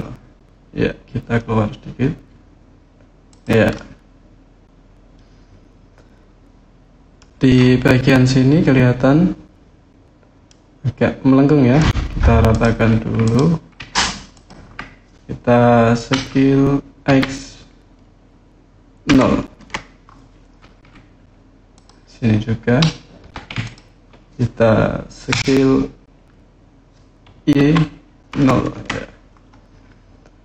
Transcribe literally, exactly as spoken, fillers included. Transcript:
Ya, kita keluar sedikit. Ya. Di bagian sini kelihatan agak melengkung ya. Kita ratakan dulu. Kita skill X nol. Sini juga kita skill Y nol ya.